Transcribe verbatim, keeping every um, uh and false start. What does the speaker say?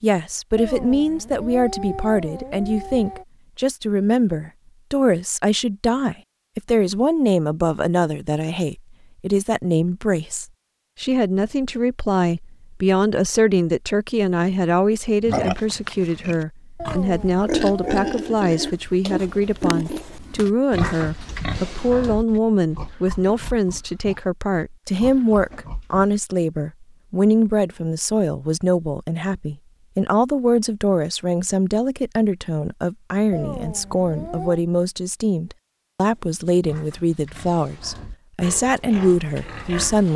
Yes, but if it means that we are to be parted, and you think, just to remember, Doris, I should die. If there is one name above another that I hate, it is that name Brace. She had nothing to reply, beyond asserting that Turkey and I had always hated and persecuted her, and had now told a pack of lies which we had agreed upon, to ruin her, a poor lone woman with no friends to take her part. To him work, honest labor, winning bread from the soil was noble and happy. In all the words of Doris rang some delicate undertone of irony and scorn of what he most esteemed. The lap was laden with wreathed flowers. I sat and wooed her through sunlight.